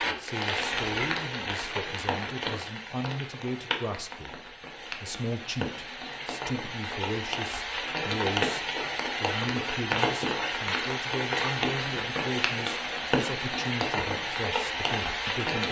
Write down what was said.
Sewell's story is represented as an unmitigated rascal, a small cheat, stupidly ferocious, morose, with many prudence, and altogether unworthy of the greatness whose opportunity he thrusts before the Briton